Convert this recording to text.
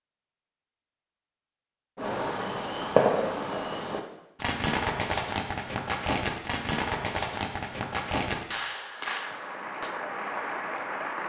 (no speech)